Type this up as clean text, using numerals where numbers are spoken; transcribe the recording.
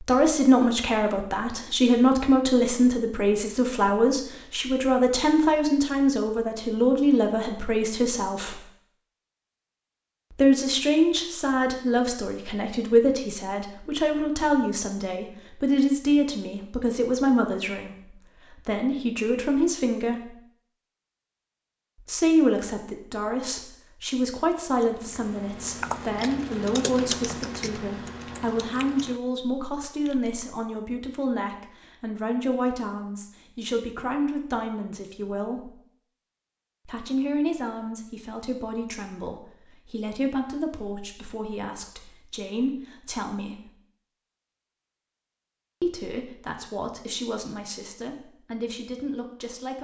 Doris did not much care about that. She had not come out to listen to the praises of flowers. She would rather 10,000 times over that her lordly lover had praised herself. "There is a strange, sad love story connected with it," he said, "which I will tell you some day, but it is dear to me because it was my mother's ring." Then he drew it from his finger. "Say you will accept it, Doris." She was quite silent for some minutes. Then the low voice whispered to her, "I will hang jewels more costly than this on your beautiful neck and round your white arms. You shall be crowned with diamonds if you will." Catching her in his arms, he felt her body tremble. He led her back to the porch before he asked, "Jane, tell me." "Hate her, that's what, if she wasn't my sister, and if she didn't look just like